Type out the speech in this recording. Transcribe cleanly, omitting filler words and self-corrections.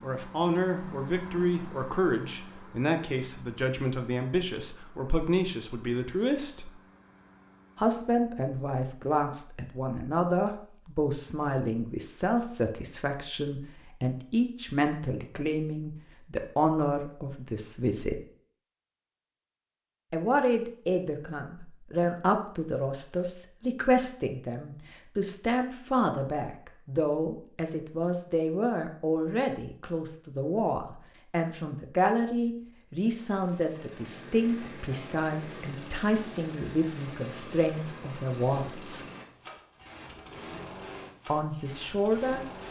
or of honor, or victory, or courage. In that case, the judgment of the ambitious or pugnacious would be the truest. Husband and wife glanced at one another, both smiling with self-satisfaction and each mentally claiming the honor of this visit. A worried aide-de-camp ran up to the Rostovs, requesting them to stand farther back, though, as it was, they were already close to the wall, and from the gallery resounded the distinct, precise, enticingly rhythmical strains of a waltz. On his shoulder